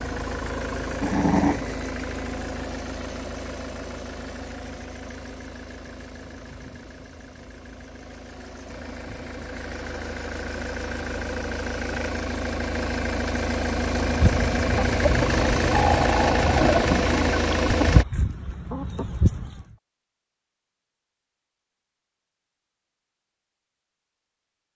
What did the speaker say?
(no speech)